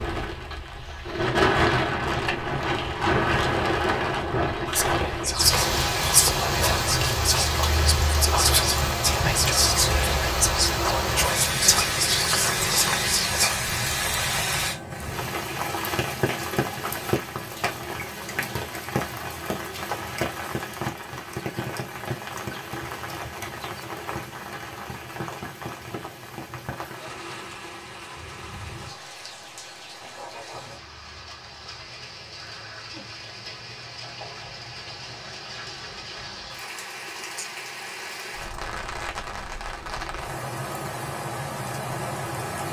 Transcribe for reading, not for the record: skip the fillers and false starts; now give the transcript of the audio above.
(no speech)